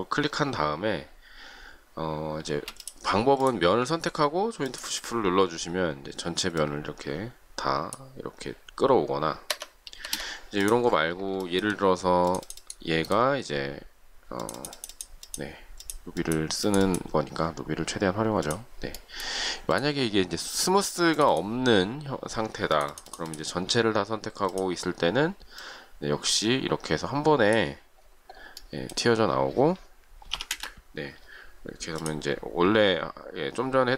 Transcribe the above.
클릭한 다음에 이제 방법은 면을 선택하고 조인트 푸시풀을 눌러주시면 이제 전체 면을 이렇게 다 이렇게 끌어오거나, 이제 이런 거 말고 예를 들어서 얘가 이제 루비를 쓰는 거니까 루비를 최대한 활용하죠. 만약에 이게 이제 스무스가 없는 상태다, 그럼 이제 전체를 다 선택하고 있을 때는 역시 이렇게 해서 한 번에 튀어져 나오고, 이렇게 하면 이제 원래 좀 전에